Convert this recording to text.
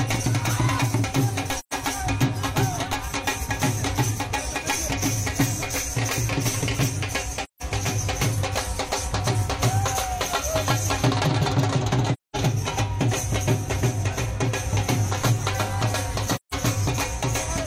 (no speech)